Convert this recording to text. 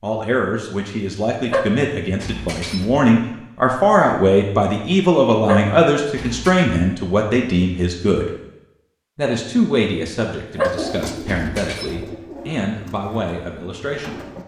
All errors which he is likely to commit against advice and warning are far outweighed by the evil of allowing others to constrain him to what they deem his good. That is too weighty a subject to be discussed parenthetically and by way of illustration.